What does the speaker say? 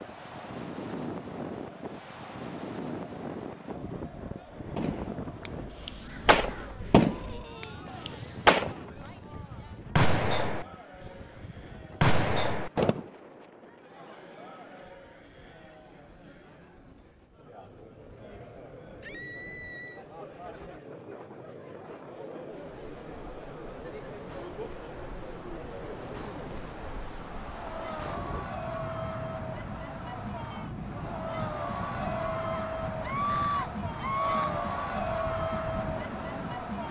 (no speech)